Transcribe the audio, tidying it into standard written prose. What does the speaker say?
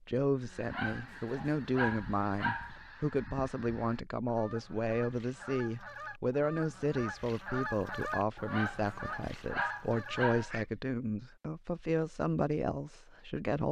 Jove sent me. It was no doing of mine. Who could possibly want to come all this way over the sea, where there are no cities full of people to offer me sacrifices or choice hecatombs, for fear somebody else should get hold